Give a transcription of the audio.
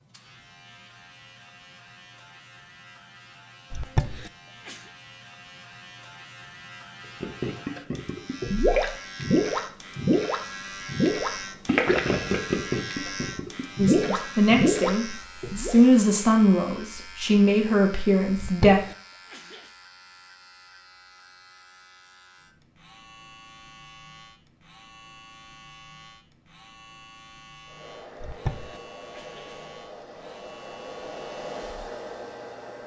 The next day, as soon as the sun rose, she made her appearance decked.